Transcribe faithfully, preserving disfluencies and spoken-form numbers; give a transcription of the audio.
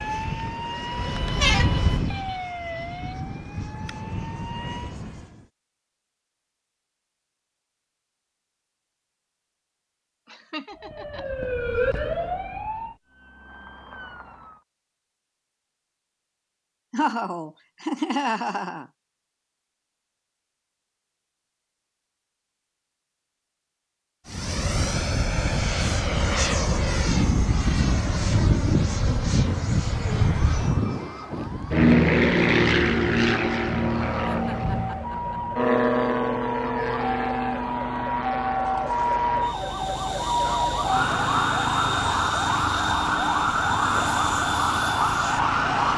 Oh.